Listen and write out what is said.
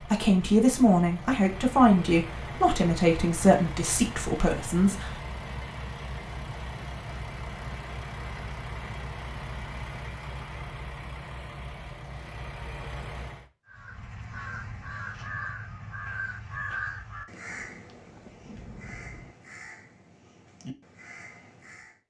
I came to you this morning. I hope to find you, not imitating certain deceitful persons.